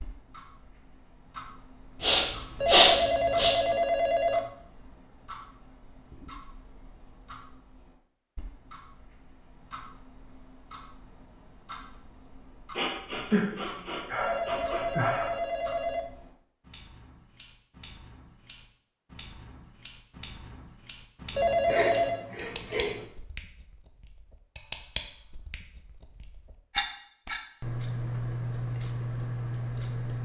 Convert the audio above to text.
(no speech)